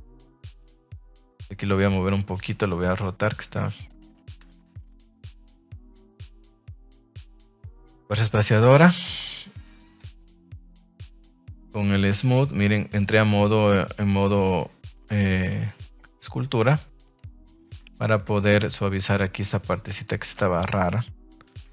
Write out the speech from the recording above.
Aquí lo voy a mover un poquito, lo voy a rotar, que está... Fuerza espaciadora. Con el smooth, miren, entré a en modo escultura para poder suavizar aquí esta partecita que estaba rara.